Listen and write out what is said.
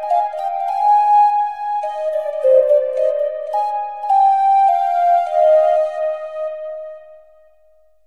(no speech)